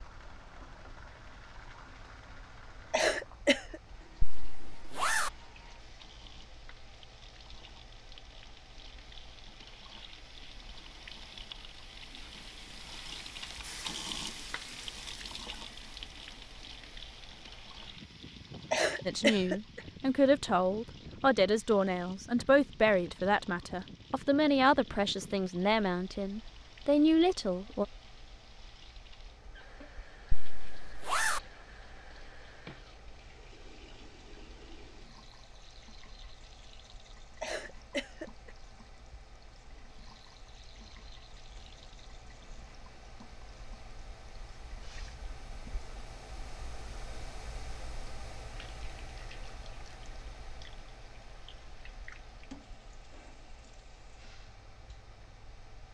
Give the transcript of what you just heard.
That knew and could have told are dead as doornails, and both buried for that matter. Of the many other precious things in their mountain, they knew little or